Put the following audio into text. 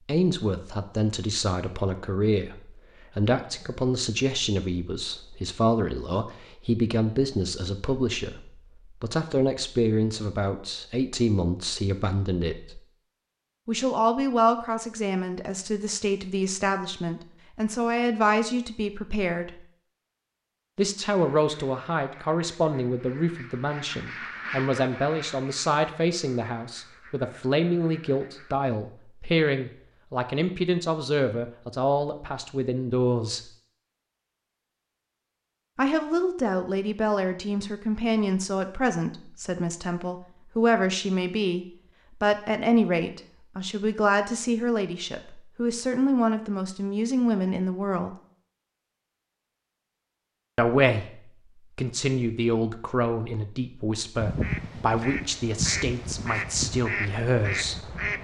Ainsworth had then to decide upon a career, and acting upon the suggestion of Ebers, his father-in-law, he began business as a publisher, but after an experience of about 18 months he abandoned it. We shall all be well cross-examined as to the state of the establishment, and so I advise you to be prepared. This tower rose to a height corresponding with the roof of the mansion, and was embellished on the side facing the house with a flamingly gilt dial, peering, like an impudent observer, at all that passed within doors. I have little doubt Lady Bellair deems her companion so at present, said Miss Temple, whoever she may be, but at any rate, I shall be glad to see her ladyship, who is certainly one of the most amusing women in the world. Away, continued the old crone in a deep whisper, by which the estates might still be hers.